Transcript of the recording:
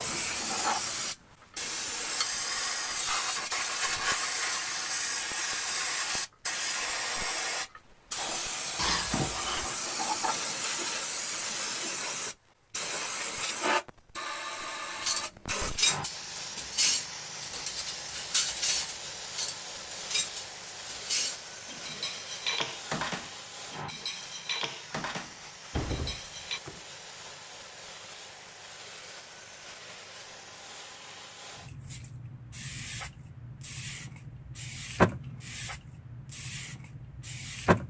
(no speech)